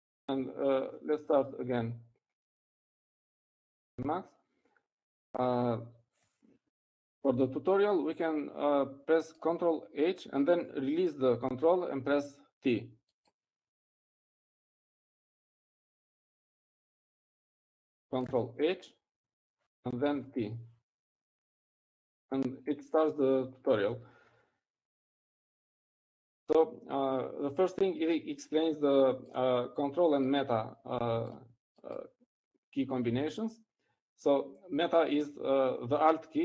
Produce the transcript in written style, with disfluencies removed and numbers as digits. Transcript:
And let's start again. Max. For the tutorial, we can press Ctrl H and then release the control and press T. Ctrl H and then T. And it starts the tutorial. So the first thing, it explains the control and meta key combinations. So meta is the Alt key.